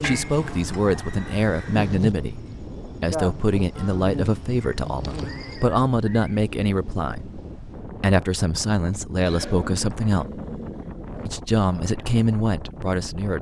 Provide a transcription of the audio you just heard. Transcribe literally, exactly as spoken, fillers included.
She spoke these words with an air of magnanimity, as though putting it in the light of a favor to Alma, but Alma did not make any reply. And after some silence, Layla spoke of something else. Each jam, as it came and went, brought us nearer